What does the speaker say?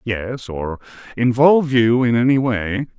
yes, or involve you in any way,